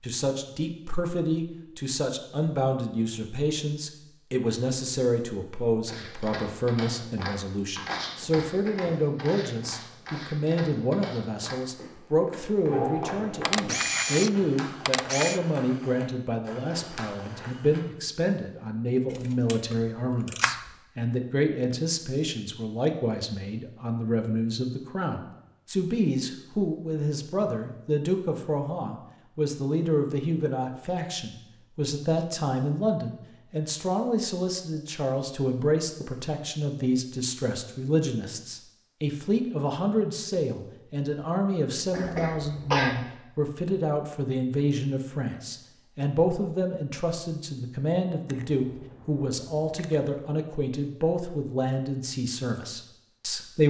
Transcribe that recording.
to such deep perfidy, to such unbounded usurpations, it was necessary to oppose a proper firmness and resolution. Sir Ferdinando Gorges, who commanded one of the vessels, broke through and returned to England. They knew that all the money granted by the last Parliament had been expended on naval and military armaments, and that great anticipations were likewise made on the revenues of the crown. Soubise, who, with his brother, the Duke of Rohan, was the leader of the Huguenot faction, was at that time in London, and strongly solicited Charles to embrace the protection of these distressed religionists. A fleet of 100 sail and an army of 7,000 men were fitted out for the invasion of France, and both of them entrusted to the command of the Duke, who was altogether unacquainted both with land and sea service. They